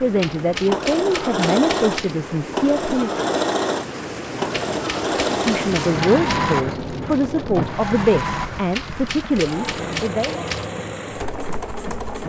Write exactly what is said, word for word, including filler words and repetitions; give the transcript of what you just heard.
presented that the assailants had manifested a sincere constitution of the worst cause for the support of the best, and particularly if they